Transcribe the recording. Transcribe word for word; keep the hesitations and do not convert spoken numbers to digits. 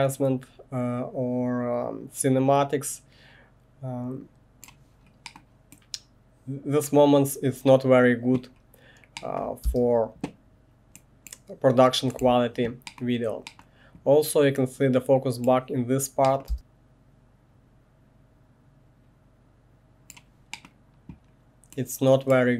enhancement uh, or um, cinematics. Um, this moments is not very good uh, for production quality video. Also, you can see the focus bug in this part. It's not very